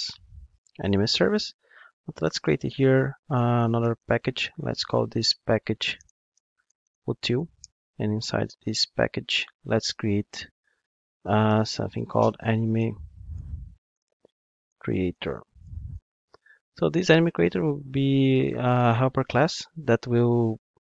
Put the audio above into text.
anime service. But let's create here another package. Let's call this package util, and inside this package let's create something called anime creator. So this anime creator will be a helper class that will